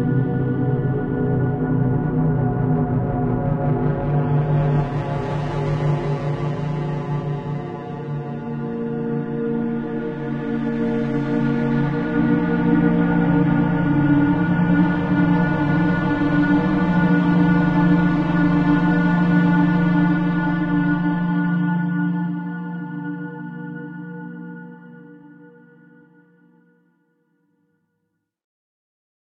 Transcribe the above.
(no speech)